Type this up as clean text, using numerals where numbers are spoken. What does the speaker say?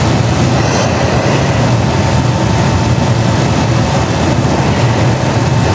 (no speech)